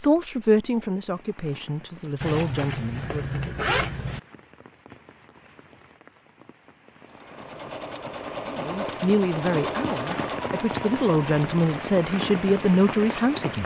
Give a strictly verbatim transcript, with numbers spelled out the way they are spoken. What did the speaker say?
thought reverting from this occupation to the little old gentleman who had... nearly the very hour at which the little old gentleman had said he should be at the notary's house again.